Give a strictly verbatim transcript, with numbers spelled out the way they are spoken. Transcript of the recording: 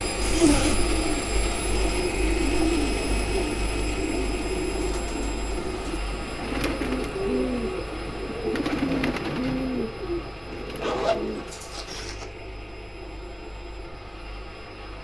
(no speech)